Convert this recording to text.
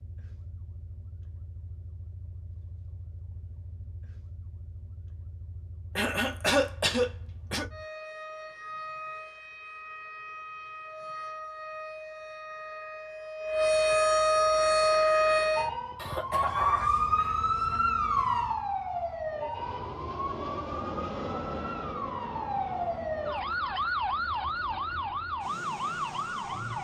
(no speech)